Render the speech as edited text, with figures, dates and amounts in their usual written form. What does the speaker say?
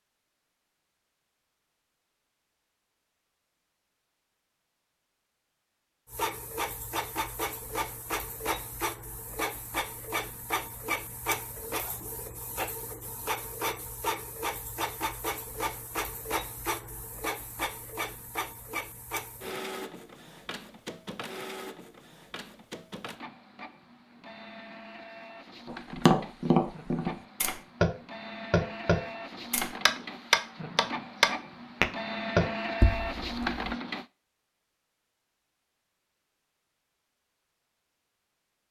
(no speech)